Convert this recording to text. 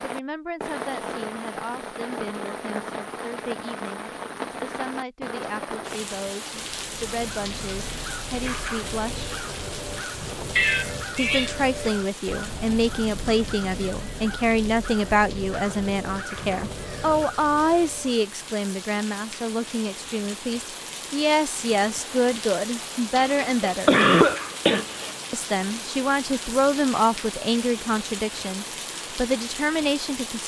The remembrance of that scene had often been with him since Thursday evening. The sunlight through the apple tree boughs, the red bunches, Hetty's sweet blush. He's been trifling with you, and making a plaything of you, and caring nothing about you as a man ought to care. Oh, I see, exclaimed the Grandmaster, looking extremely pleased. Yes, yes, good, good. Better and better. Then, she wanted to throw them off with angry contradiction, but the determination to